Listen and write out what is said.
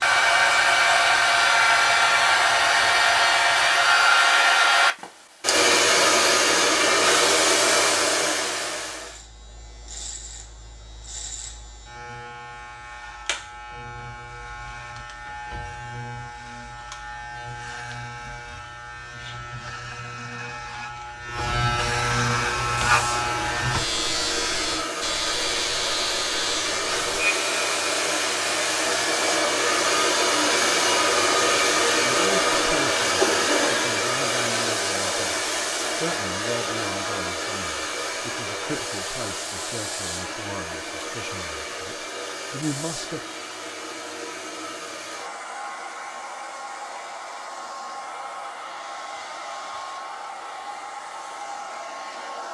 Critical place for circular inquiries, especially. You must have